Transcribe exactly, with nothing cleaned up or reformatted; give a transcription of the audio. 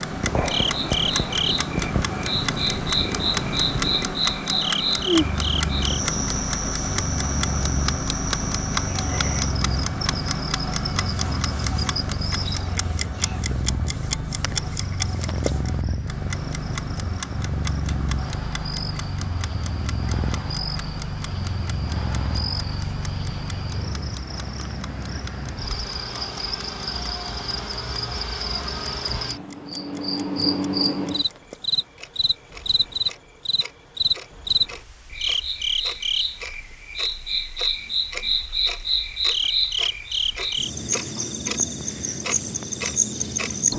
(no speech)